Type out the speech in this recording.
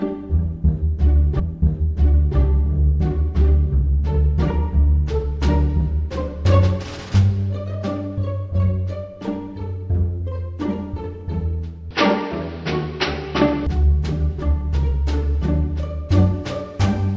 (no speech)